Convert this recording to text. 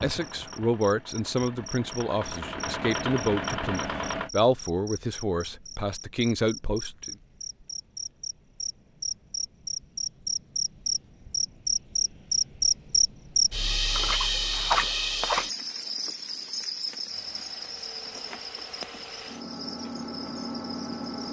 Essex, Robarts, and some of the principal officers escaped in a boat to Plymouth. Balfour, with his force, passed the King's outpost